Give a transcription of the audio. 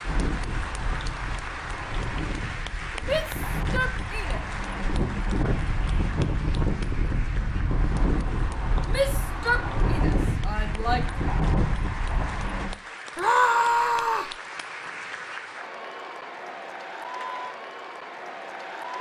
Mr. Peanut! Mr. Penis, I'd like to...